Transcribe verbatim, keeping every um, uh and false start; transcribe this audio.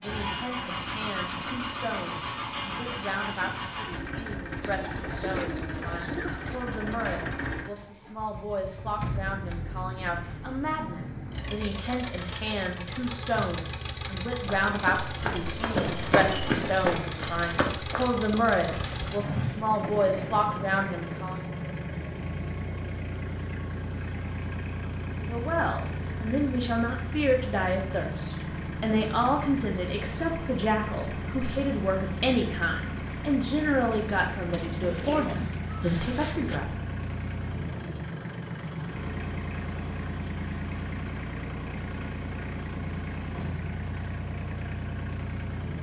When he hent in hand two stones, and looked round about the city, beating with precious stones in his arms, 'twas a murrain, whilst the small boys flocked round him, calling out, "A madman!" When he hent in hand two stones, and looked round about the city, beating with precious stones, and crying, 'twas a murrain, whilst the small boys flocked round him, calling out, "Well, well, and then we shall not fear to die of thirst." And they all consented except the Jackal, who hated work of any kind, and generally got somebody to do it for him. "Then take off your dress."